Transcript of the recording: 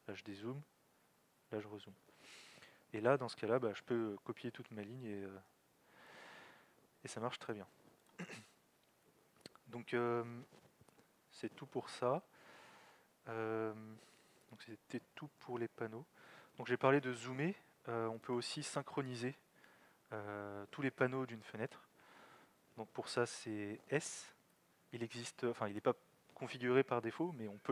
Là je dézoome, là je rezoome. Et là dans ce cas là je peux copier toute ma ligne et ça marche très bien. Donc c'est tout pour ça. Donc c'était tout pour les panneaux. Donc j'ai parlé de zoomer, on peut aussi synchroniser tous les panneaux d'une fenêtre. Donc pour ça c'est S. Il existe, enfin il n'est pas configuré par défaut, mais on peut